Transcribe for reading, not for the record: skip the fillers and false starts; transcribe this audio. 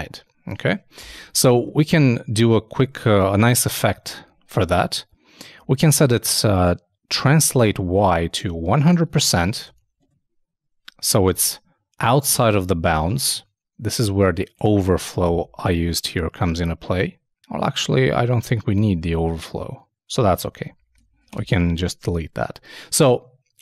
Okay, so we can do a nice effect for that. We can set its translate Y to 100%, so it's outside of the bounds. This is where the overflow I used here comes into play. Well, actually, I don't think we need the overflow, so that's okay. We can just delete that. So